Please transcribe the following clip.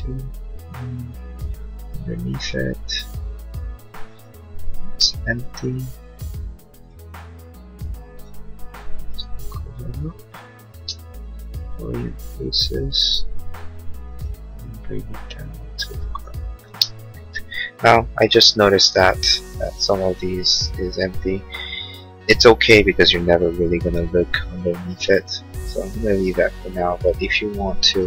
Underneath it, it's empty. Cover up. Orient faces and bring it down to the correct. Now I just noticed that some of these is empty. It's okay because you're never really gonna look underneath it, so I'm gonna leave that for now. But if you want to